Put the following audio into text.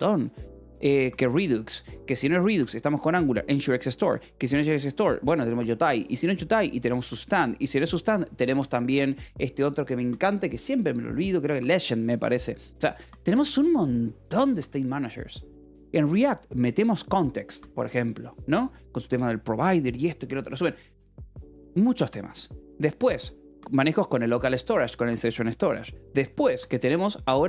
montón. Que Redux, que si no es Redux, estamos con Angular en UX Store, que si no es UX Store, bueno, tenemos Yotai, y si no es Yotai, y tenemos su stand, y si no es su stand, tenemos también este otro que me encanta, que siempre me lo olvido, creo que Legend me parece. O sea, tenemos un montón de state managers. En React metemos Context, por ejemplo, ¿no? Con su tema del provider y esto que lo otro. Suben muchos temas. Después, manejos con el local storage, con el session storage. Después, que tenemos ahora